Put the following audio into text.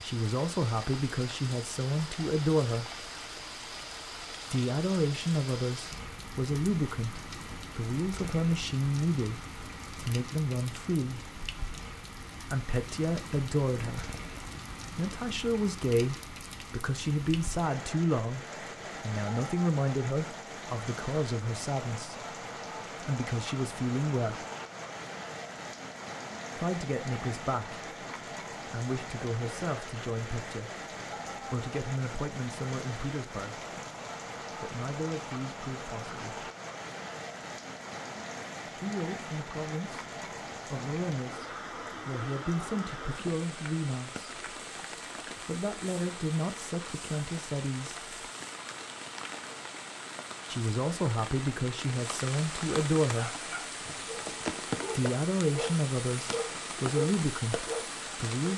She was also happy because she had someone to adore her. The adoration of others was a lubricant the wheels of her machine needed to make them run freely, and Petya adored her. Natasha was gay because she had been sad too long, and now nothing reminded her of the cause of her sadness, and because she was feeling well. Tried to get Nicholas back, and wished to go herself to join Petya, or to get him an appointment somewhere in Petersburg, but neither of these proved possible. He wrote from the province of Voronezh, where he had been sent to procure Rena's, but that letter did not set the Countess at ease. She was also happy because she had someone to adore her. The adoration of others was a lubricant the wheels